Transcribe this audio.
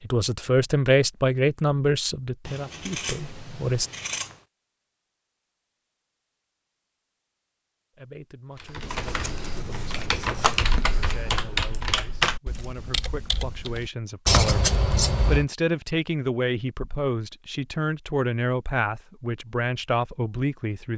It was at first embraced by great numbers of the Terra people. What is abated much of its with one of her quick fluctuations of color. But instead of taking the way he proposed, she turned toward a narrow path which branched off obliquely through